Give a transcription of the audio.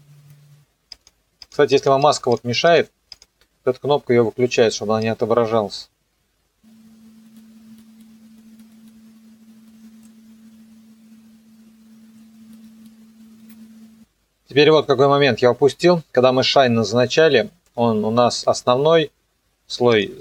Кстати, если вам маска вот мешает, то эта кнопка ее выключает, чтобы она не отображалась. Теперь вот какой момент я упустил. Когда мы Shine назначали, он у нас основной слой